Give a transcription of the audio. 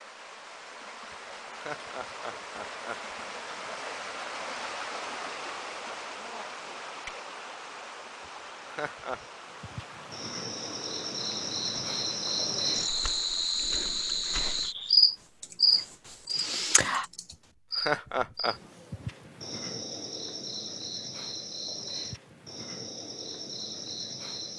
(no speech)